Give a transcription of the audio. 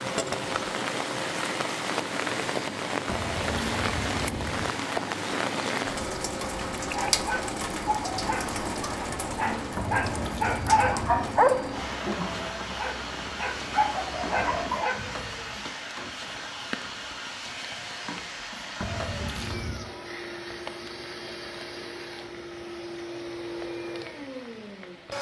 (no speech)